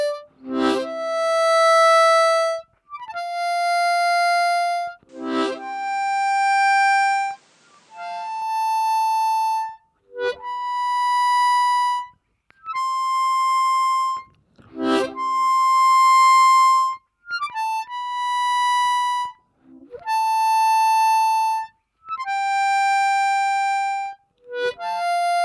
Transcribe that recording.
(no speech)